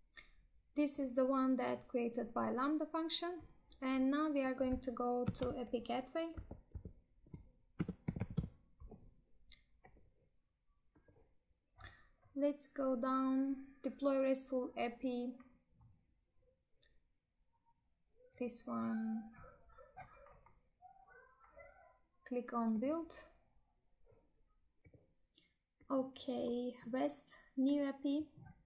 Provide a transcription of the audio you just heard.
This is the one that created by Lambda function. And now we are going to go to Epic Gateway. Let's go down, deploy RESTful API. This one. Click on build. Okay, REST, new API.